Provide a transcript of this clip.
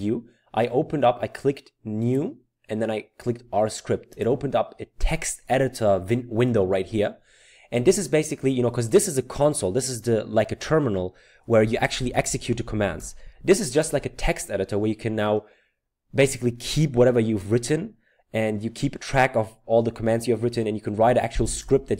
view, I clicked new, and then I clicked R script. It opened up a text editor window right here. And this is basically, you know, because this is a console, this is like a terminal where you actually execute the commands. This is just like a text editor where you can now basically keep whatever you've written, and you keep track of all the commands you have written, and you can write an actual script that